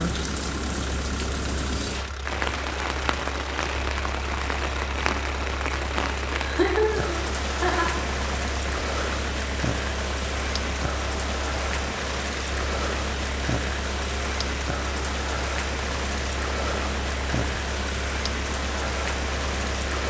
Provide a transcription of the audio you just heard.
(no speech)